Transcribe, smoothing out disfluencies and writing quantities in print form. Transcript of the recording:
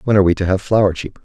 When are we to have flour cheap?